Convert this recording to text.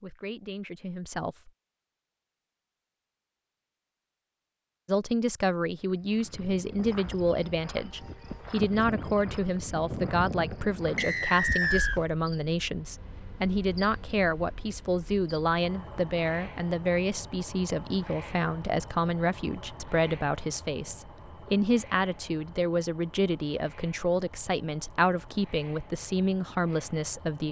with great danger to himself. The resulting discovery he would use to his individual advantage. He did not accord to himself the godlike privilege of casting discord among the nations, and he did not care what peaceful zoo the lion, the bear, and the various species of eagle found as common refuge spread about his face. In his attitude there was a rigidity of controlled excitement out of keeping with the seeming harmlessness of the